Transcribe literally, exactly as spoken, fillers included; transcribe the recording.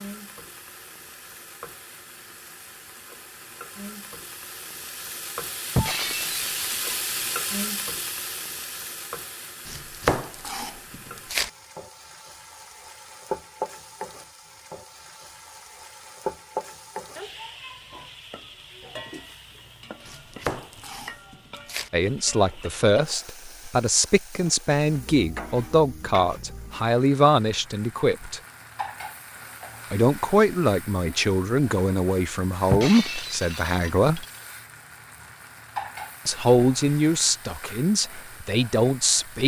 Clients like the first had a spick-and-span gig or dog cart, highly varnished and equipped. "I don't quite like my children going away from home," said the haggler. "Holes in your stockings, they don't speak."